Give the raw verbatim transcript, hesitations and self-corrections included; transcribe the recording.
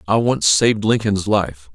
I once saved Lincoln's life.